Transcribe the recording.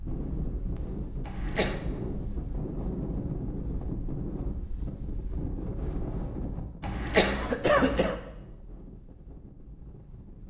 (no speech)